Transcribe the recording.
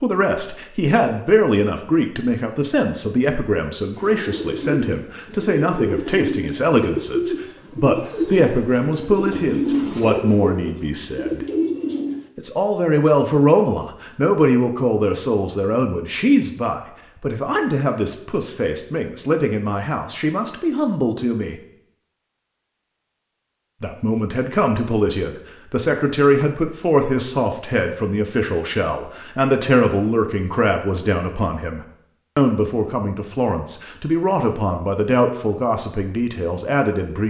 For the rest, he had barely enough Greek to make out the sense of the epigram so graciously sent him, to say nothing of tasting its elegances. But the epigram was Politians. What more need be said? It's all very well for Romola. Nobody will call their souls their own when she's by. But if I'm to have this puss-faced minx living in my house, she must be humble to me. That moment had come to Politian. The secretary had put forth his soft head from the official shell, and the terrible lurking crab was down upon him. Known before coming to Florence, to be wrought upon by the doubtful gossiping details added in